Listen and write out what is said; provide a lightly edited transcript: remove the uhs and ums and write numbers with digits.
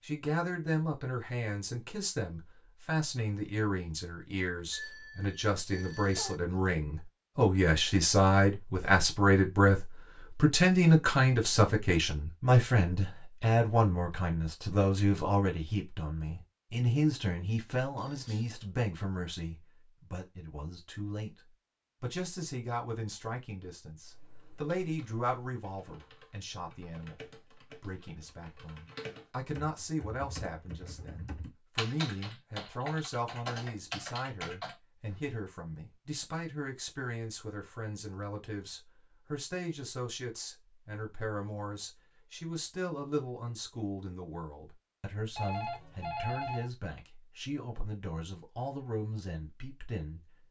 She gathered them up in her hands and kissed them, fastening the earrings in her ears and adjusting the bracelet and ring. "Oh yes," she sighed, with aspirated breath, pretending a kind of suffocation. "My friend, add one more kindness to those you have already heaped on me." In his turn he fell on his knees to beg for mercy, but it was too late. But just as he got within striking distance, the lady drew out a revolver and shot the animal, breaking his backbone. I could not see what else happened just then, for Mimi had thrown herself on her knees beside her and hid her from me. Despite her experience with her friends and relatives, her stage associates, and her paramours, she was still a little unschooled in the world. That her son had turned his back, she opened the doors of all the rooms and peeped in.